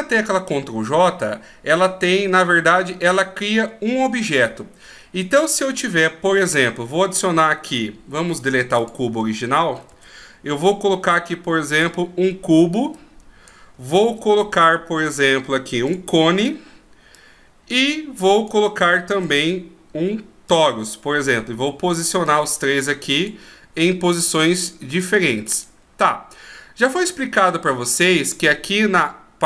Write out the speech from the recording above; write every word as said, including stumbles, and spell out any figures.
A tecla control J, ela tem, na verdade, ela cria um objeto. Então, se eu tiver, por exemplo, vou adicionar aqui, vamos deletar o cubo original. Eu vou colocar aqui, por exemplo, um cubo. Vou colocar, por exemplo, aqui um cone. E vou colocar também um torus, por exemplo. E vou posicionar os três aqui em posições diferentes. Tá. Já foi explicado para vocês que aqui na